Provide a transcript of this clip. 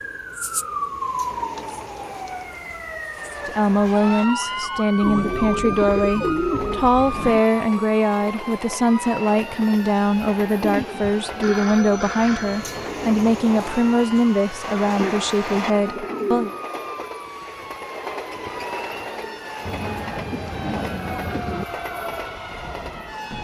Elma Williams, standing in the pantry doorway, tall, fair, and gray-eyed, with the sunset light coming down over the dark firs through the window behind her, and making a primrose nimbus around her shapely head.